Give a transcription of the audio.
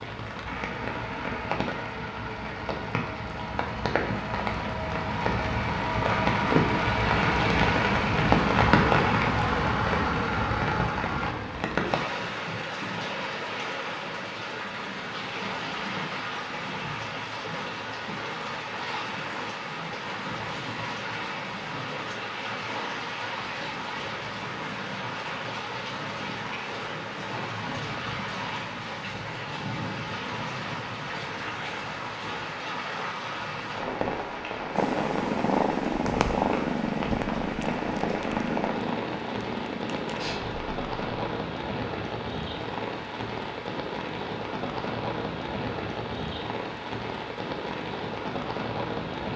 (no speech)